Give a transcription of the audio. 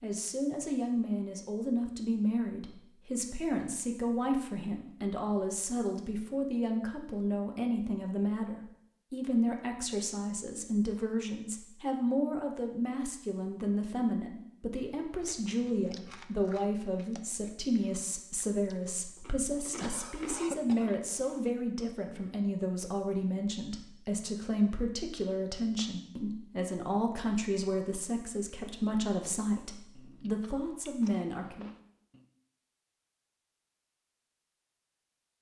As soon as a young man is old enough to be married, his parents seek a wife for him, and all is settled before the young couple know anything of the matter. Even their exercises and diversions have more of the masculine than the feminine. But the Empress Julia, the wife of Septimius Severus, possessed a species of merit so very different from any of those already mentioned as to claim particular attention. As in all countries where the sex is kept much out of sight, the thoughts of men are